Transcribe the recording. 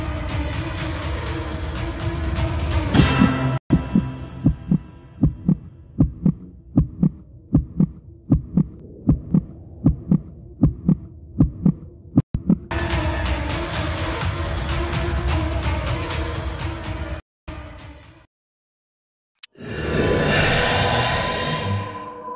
(no speech)